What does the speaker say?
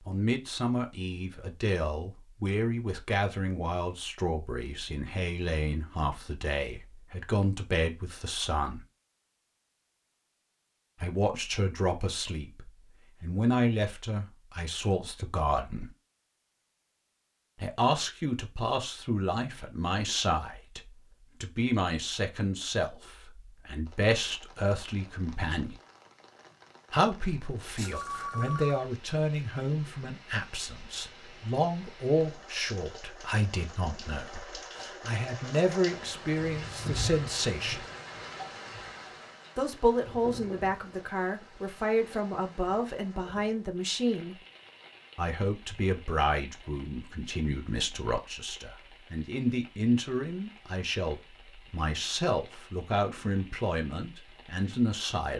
On Midsummer Eve a dill, weary with gathering wild strawberries in Hay Lane half the day, had gone to bed with the sun. I watched her drop asleep, and when I left her I sought the garden. I ask you to pass through life at my side, to be my second self and best earthly companion. How people feel when they are returning home from an absence, long or short, I did not know. I had never experienced the sensation. Those bullet holes in the back of the car were fired from above and behind the machine. I hope to be a bridegroom, continued Mr. Rochester, and in the interim I shall myself look out for employment and an asylum.